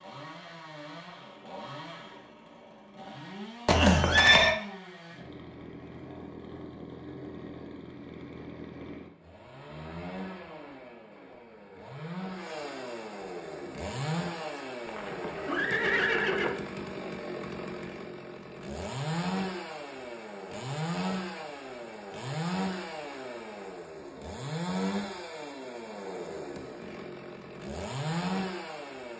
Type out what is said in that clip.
(no speech)